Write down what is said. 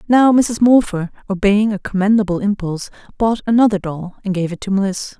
Now Mrs. Morpher, obeying a commendable impulse, bought another doll and gave it to Mliss.